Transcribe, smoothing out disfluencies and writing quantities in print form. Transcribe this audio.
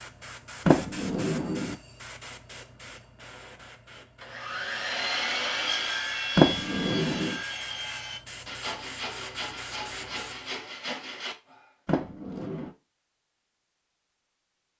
(no speech)